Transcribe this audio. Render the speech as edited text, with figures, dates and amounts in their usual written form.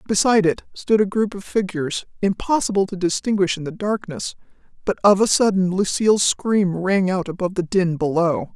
Beside it stood a group of figures, impossible to distinguish in the darkness, but of a sudden Lucille's scream rang out above the din below.